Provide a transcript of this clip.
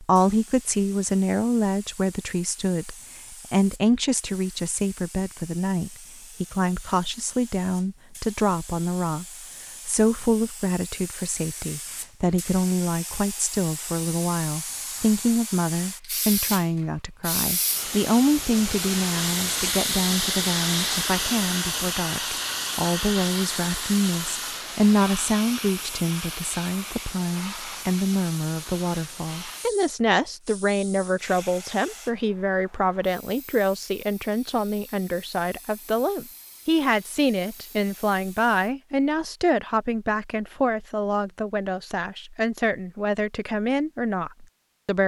All he could see was a narrow ledge where the tree stood, and anxious to reach a safer bed for the night, he climbed cautiously down to drop on the rock, so full of gratitude for safety that he could only lie quite still for a little while, thinking of Mother and trying not to cry. The only thing to do now is to get down to the valley if I can before dark. All below was wrapped in mist, and not a sound reached him but the sigh of the pine and the murmur of the waterfall. In this nest, the rain never troubles him, for he very providently drills the entrance on the underside of the limb. He had seen it in flying by, and now stood hopping back and forth along the window sash, uncertain whether to come in or not.